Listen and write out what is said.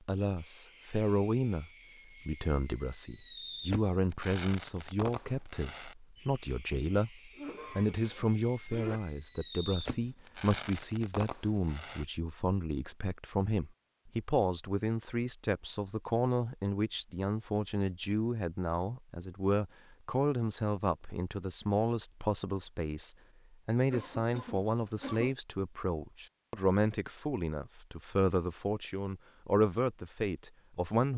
"Alas, fair Rowena," returned De Bracy, "you are in presence of your captive, not your jailer, and it is from your fair eyes that De Bracy must receive that doom which you fondly expect from him." He paused within 3 steps of the corner in which the unfortunate Jew had now, as it were, coiled himself up into the smallest possible space, and made a sign for one of the slaves to approach, not romantic fool enough to further the fortune or avert the fate of one